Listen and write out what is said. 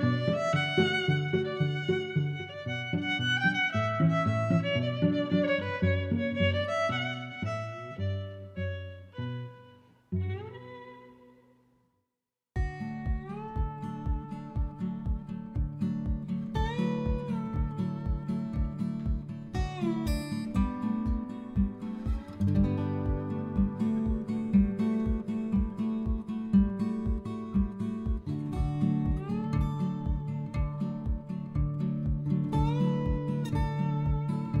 (no speech)